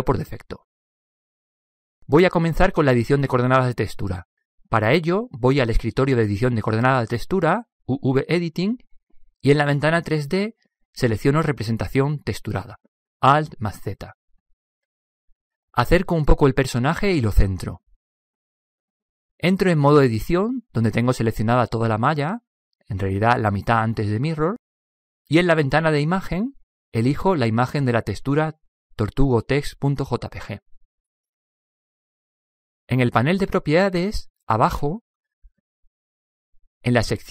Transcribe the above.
por defecto. Voy a comenzar con la edición de coordenadas de textura. Para ello, voy al escritorio de edición de coordenadas de textura, UV Editing, y en la ventana 3D selecciono representación texturada, Alt más Z. Acerco un poco el personaje y lo centro. Entro en modo edición, donde tengo seleccionada toda la malla, en realidad la mitad antes de Mirror, y en la ventana de imagen elijo la imagen de la textura tortugotext.jpg. En el panel de propiedades, abajo, en la sección